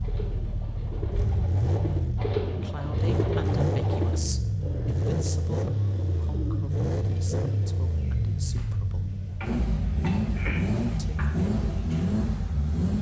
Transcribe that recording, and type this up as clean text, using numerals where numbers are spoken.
Cloudy and ambiguous, invincible, conquerable, insurmountable, and insuperable. Negative.